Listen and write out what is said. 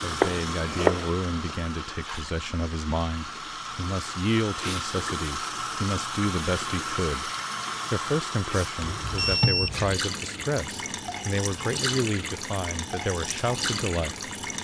A vague idea of ruin began to take possession of his mind. He must yield to necessity. He must do the best he could. Their first impression was that they were cries of distress, and they were greatly relieved to find that there were shouts of delight.